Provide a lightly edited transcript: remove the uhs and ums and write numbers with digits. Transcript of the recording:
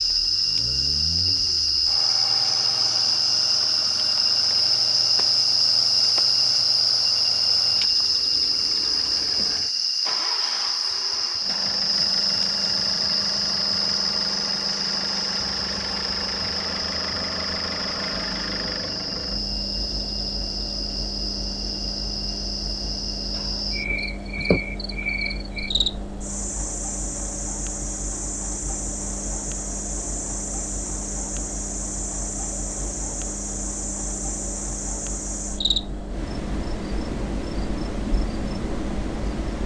(no speech)